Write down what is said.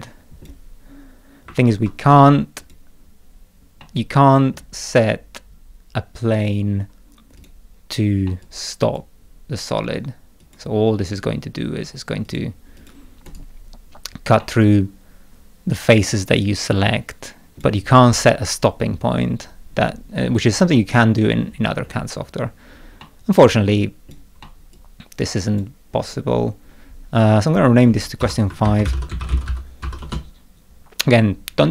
Thing is, you can't set a plane to stop the solid. So all this is going to do is it's going to cut through the faces that you select, but you can't set a stopping point, that which is something you can do in other CAD software. Unfortunately, this isn't possible. So I'm going to rename this to question 5. Again, don't